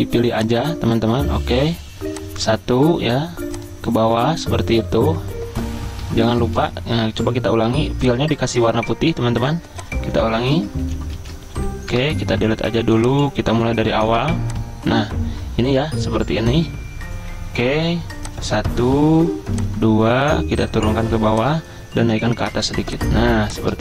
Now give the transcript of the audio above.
dipilih aja teman-teman. Oke, 1 ya, ke bawah seperti itu. Jangan lupa, coba kita ulangi, filenya dikasih warna putih teman-teman. Kita ulangi. Oke, kita delete aja dulu, kita mulai dari awal. Nah, ini ya, seperti ini. Oke, 1, 2, kita turunkan ke bawah dan naikkan ke atas sedikit. Nah, seperti